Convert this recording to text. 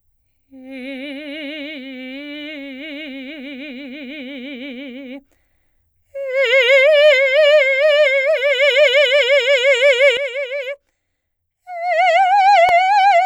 (no speech)